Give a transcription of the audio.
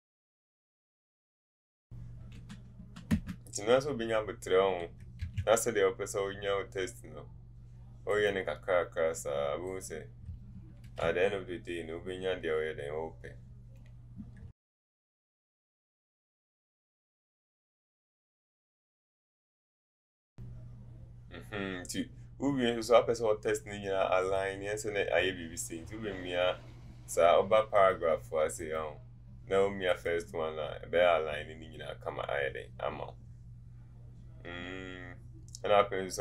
It's not so being able to that's the episode in your test. No, oh, you're in a carcass. I will say at the end of the day, no being the way they open. Ubi so episode testing in a line, yes, and I be seen to be me a over paragraph for I say, now me a first one, a bear line in a come I amount. And I